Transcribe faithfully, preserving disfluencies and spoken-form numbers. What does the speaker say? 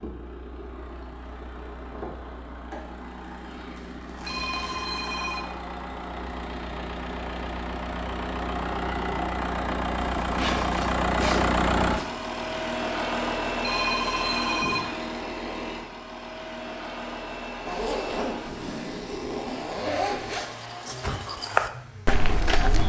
(no speech)